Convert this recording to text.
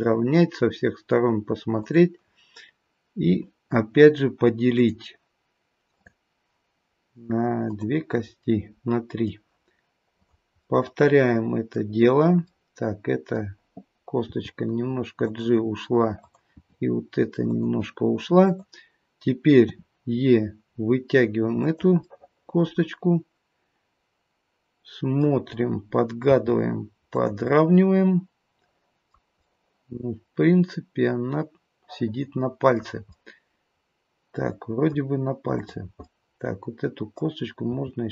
сравнять, со всех сторон посмотреть и опять же поделить на 2 кости, на 3. Повторяем это дело. Так, эта косточка немножко G ушла. И вот это немножко ушла. Теперь E вытягиваем эту косточку. Смотрим, подгадываем, подравниваем. Ну, в принципе, она сидит на пальце. Так, вроде бы на пальце. Так, вот эту косточку можно